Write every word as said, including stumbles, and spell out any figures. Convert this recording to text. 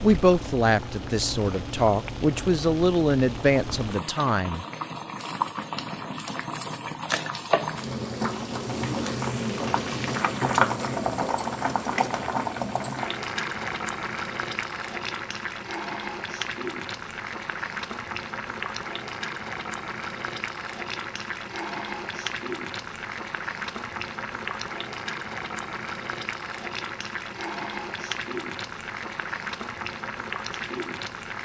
We both laughed at this sort of talk, which was a little in advance of the time.